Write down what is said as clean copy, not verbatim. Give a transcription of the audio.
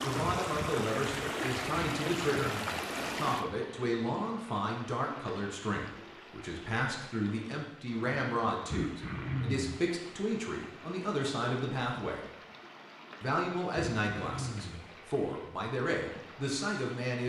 One of the levers is tied to the trigger, top of it to a long, fine, dark-colored string, which is passed through the empty ramrod tubes and is fixed to a tree on the other side of the pathway. Valuable as night glasses, for, by their aid, the sight of man is